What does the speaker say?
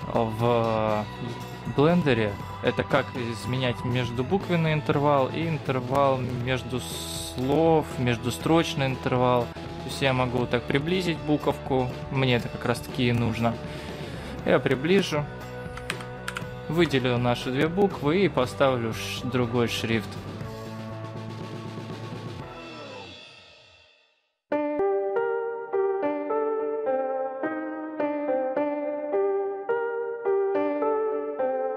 в блендере. Это как изменять междубуквенный интервал и интервал между слов, междустрочный интервал. То есть я могу так приблизить буковку, мне это как раз таки и нужно. Я приближу, выделю наши две буквы и поставлю другой шрифт.